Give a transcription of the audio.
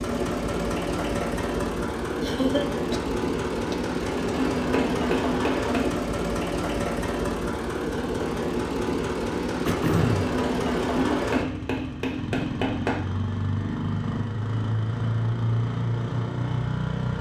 (no speech)